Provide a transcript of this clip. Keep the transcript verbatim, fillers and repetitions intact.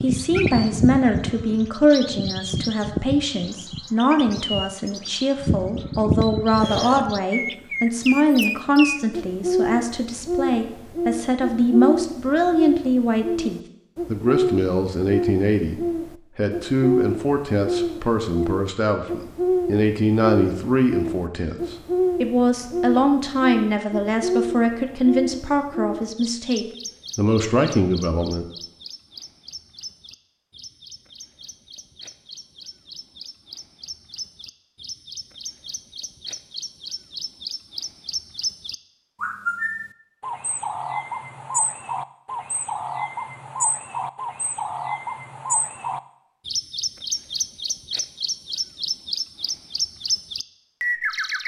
He seemed by his manner to be encouraging us to have patience, nodding to us in a cheerful, although rather odd way, and smiling constantly so as to display a set of the most brilliantly white teeth. The grist mills in eighteen eighty had two and four-tenths person per establishment. In eighteen ninety, three and four-tenths. It was a long time, nevertheless, before I could convince Parker of his mistake. The most striking development